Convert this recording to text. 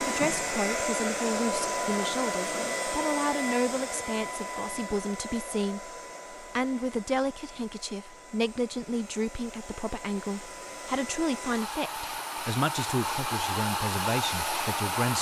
The dress coat was a little loose in the shoulders, but allowed a noble expanse of glossy bosom to be seen, and with a delicate handkerchief negligently drooping at the proper angle, had a truly fine effect. As much as to accomplish his own preservation, that your grandson